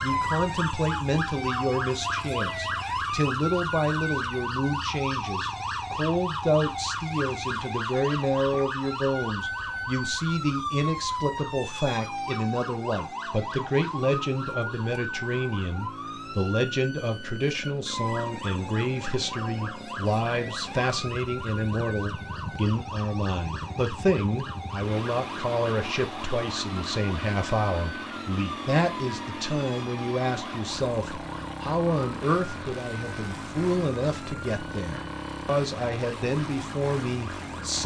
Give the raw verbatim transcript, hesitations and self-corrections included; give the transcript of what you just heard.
You contemplate mentally your mischance, till little by little your mood changes. Cold doubt steals into the very marrow of your bones. You see the inexplicable fact in another light. But the great legend of the Mediterranean, the legend of traditional song and grave history, lives fascinating and immortal in our mind. The Thing, I will not collar a ship twice in the same half hour, leap. That is the time when you ask yourself, how on earth could I have been fool enough to get there? Because I had then before me